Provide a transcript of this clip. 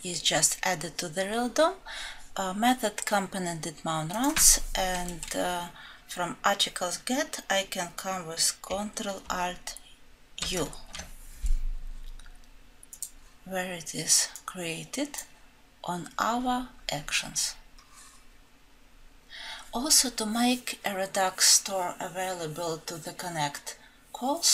is just added to the real DOM. Method component mount runs, and from articles get I can come with Ctrl-Alt-U, where it is created on our actions. Also, to make a Redux store available to the connect calls,